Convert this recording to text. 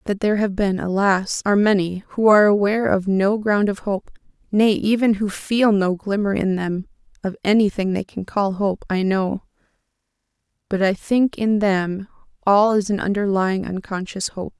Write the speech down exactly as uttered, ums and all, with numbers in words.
that there have been, alas, are many who are aware of no ground of hope, nay, even who feel no glimmer in them of anything they can call hope, I know. But I think in them all is an underlying unconscious hope,